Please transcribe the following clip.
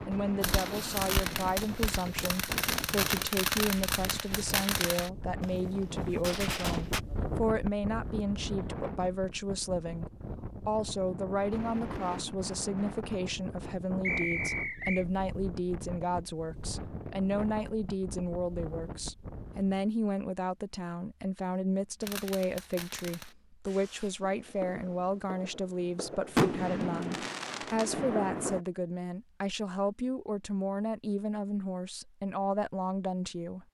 And when the devil saw your pride and presumption, for to take you in the quest of the Sangreal, that made you to be overthrown. For it may not be achieved but by virtuous living. Also, the writing on the cross was a signification of heavenly deeds, and of knightly deeds in God's works, and no knightly deeds in worldly works. And then he went without the town, and found in midst of the way a fig tree, the which was right fair and well garnished of leaves, but fruit had it none. As for that, said the good man, I shall help you, or to mourn at even of an horse, and all that long done to you.